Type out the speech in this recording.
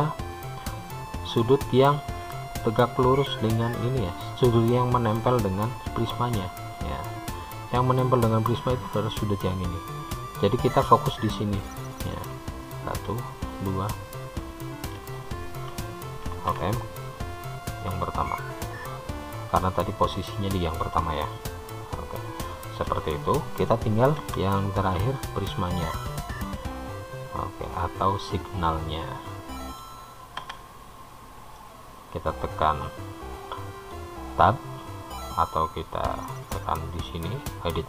sudut yang tegak lurus dengan ini ya, sudut yang menempel dengan prismanya ya. Yang menempel dengan prisma itu adalah sudut yang ini. Jadi kita fokus di sini ya. 1, 2, Alt M yang pertama, karena tadi posisinya di yang pertama ya. Oke, seperti itu. Kita tinggal yang terakhir prismanya, oke, atau signalnya. Kita tekan tab atau kita tekan di sini edit